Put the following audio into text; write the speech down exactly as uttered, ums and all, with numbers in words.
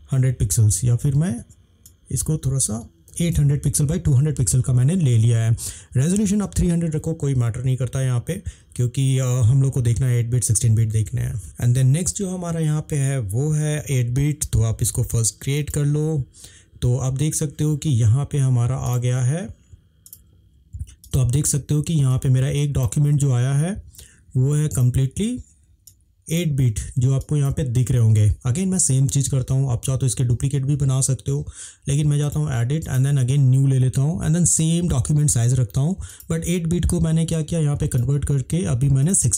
Hundred pixels, या फिर मैं इसको थोड़ा सा eight hundred pixel by two hundred pixel का मैंने ले लिया है। रेजोल्यूशन आप थ्री हंड्रेड रखो, कोई मैटर नहीं करता यहाँ पे, क्योंकि हम लोग को देखना है एट बिट सिक्सटीन बिट देखने हैं। एंड देन नेक्स्ट जो हमारा यहाँ पे है वो है एट बिट, तो आप इसको फर्स्ट क्रिएट कर लो। तो आप देख सकते हो कि यहाँ पे हमारा आ गया है, तो आप देख सकते हो कि यहाँ पे मेरा एक डॉक्यूमेंट जो आया है वो है कम्प्लीटली एट बिट, जो आपको यहाँ पे दिख रहे होंगे। अगेन मैं सेम चीज़ करता हूँ, आप चाहो तो इसके डुप्लीकेट भी बना सकते हो, लेकिन मैं जाता हूँ edit and then again new ले लेता हूँ and then same document size रखता हूँ। बट एट बिट को मैंने क्या किया, यहाँ पे कन्वर्ट करके अभी मैंने सिक्सटीन